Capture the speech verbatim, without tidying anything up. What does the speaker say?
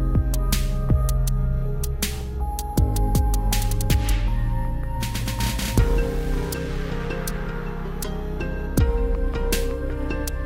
(no speech)